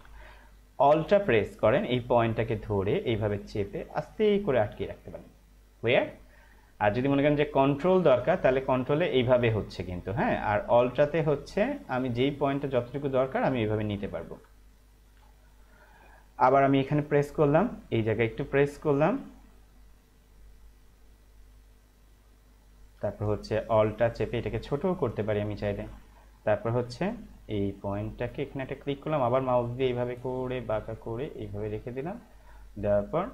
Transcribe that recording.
অল্টটা press করেন, এই পয়েন্টটাকে ধরে এইভাবে চেপে আস্তে করে আটকে রাখতে পারেন। ক্লিয়ার? আর যদি মনে করেন যে কন্ট্রোল দরকার তাহলে কন্ট্রোলে এইভাবে হচ্ছে কিন্তু, হ্যাঁ, আর অল্ট্রাতে হচ্ছে আমি যেই পয়েন্টটা যতটুকু দরকার আমি এইভাবে নিতে পারবো। আবার আমি এখানে প্রেস করলাম, এই জায়গায় একটু প্রেস করলাম, তারপর হচ্ছে অল্টটা চেপে এটাকে ছোটও করতে পারি আমি চাইলে। তারপর হচ্ছে এই পয়েন্টটাকে এখানে একটা ক্লিক করলাম, আবার মাউস দিয়ে এইভাবে করে বাঁকা করে এইভাবে রেখে দিলাম, দেওয়ার পর